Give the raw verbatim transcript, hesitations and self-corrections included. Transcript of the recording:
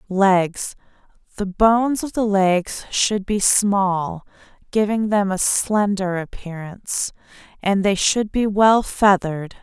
Legs. The bones of the legs should be small, giving them a slender appearance, and they should be well feathered.